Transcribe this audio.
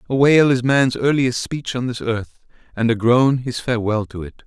A wail is man's earliest speech on this earth, and a groan his farewell to it.